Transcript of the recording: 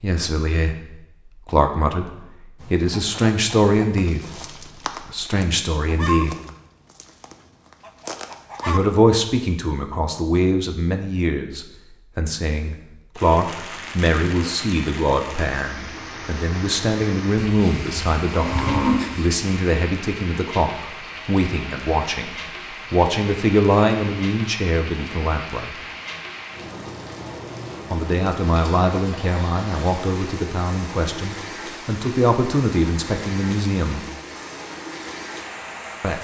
"Yes, Villiers," Clark muttered. "It is a strange story indeed. A strange story indeed." He heard a voice speaking to him across the waves of many years, and saying, "Clark, Mary will see the God Pan." And then he was standing in the grim room beside the doctor, listening to the heavy ticking of the clock, waiting and watching the figure lying in the green chair beneath the lamplight. On the day after my arrival in Kerman, I walked over to the town in question and took the opportunity of inspecting the museum.